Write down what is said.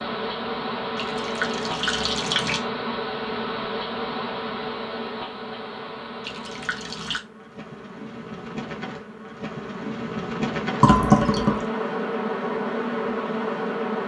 (no speech)